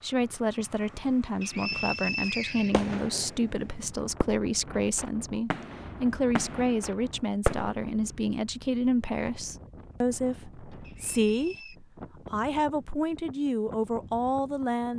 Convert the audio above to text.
She writes letters that are 10 times more clever and entertaining than those stupid epistles Clarice Gray sends me. And Clarice Gray is a rich man's daughter and is being educated in Paris. Joseph, see? I have appointed you over all the land